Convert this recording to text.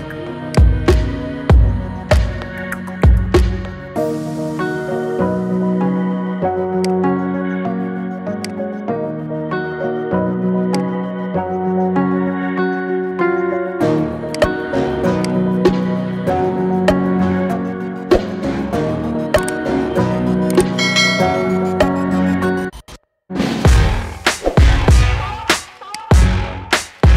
(no speech)